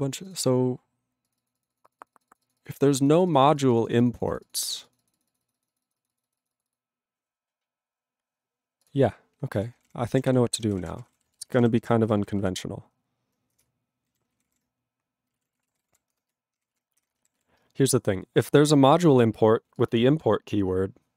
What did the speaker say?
So if there's no module imports, yeah, okay. I think I know what to do now. It's going to be kind of unconventional. Here's the thing. If there's a module import with the import keyword,